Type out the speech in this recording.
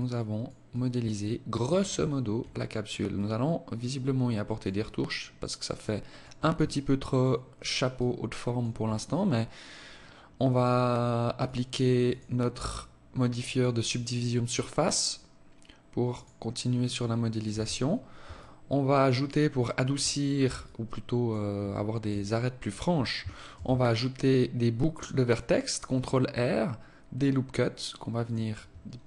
Nous avons modélisé grosso modo la capsule. Nous allons visiblement y apporter des retouches parce que ça fait un petit peu trop chapeau haute forme pour l'instant, mais on va appliquer notre modifieur de subdivision de surface pour continuer sur la modélisation. On va ajouter, pour adoucir, ou plutôt avoir des arêtes plus franches, on va ajouter des boucles de vertex, CTRL R, des loop cuts qu'on va venir